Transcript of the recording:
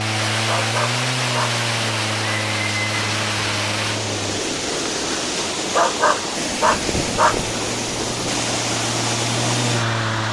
(no speech)